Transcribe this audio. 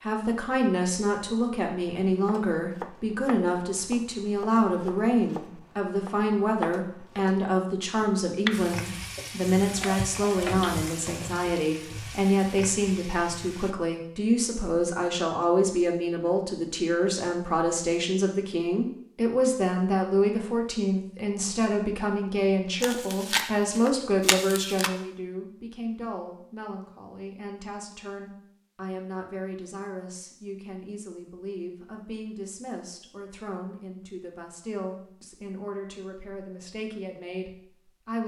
Have the kindness not to look at me any longer. Be good enough to speak to me aloud of the rain, of the fine weather, and of the charms of England. The minutes drag slowly on in this anxiety, and yet they seem to pass too quickly. Do you suppose I shall always be amenable to the tears and protestations of the king? It was then that Louis XIV, instead of becoming gay and cheerful, as most good livers generally do, became dull, melancholy, and taciturn. I am not very desirous, you can easily believe, of being dismissed or thrown into the Bastille in order to repair the mistake he had made. I